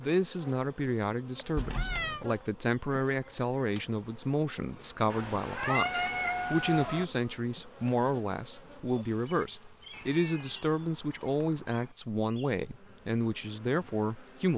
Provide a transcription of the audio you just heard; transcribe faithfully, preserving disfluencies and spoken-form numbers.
This is not a periodic disturbance, like the temporary acceleration of its motion discovered by Laplace, which in a few centuries, more or less, will be reversed. It is a disturbance which always acts one way, and which is therefore cumulative.